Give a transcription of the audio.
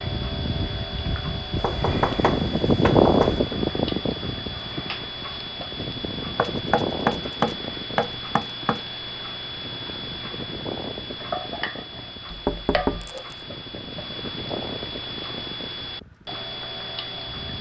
(no speech)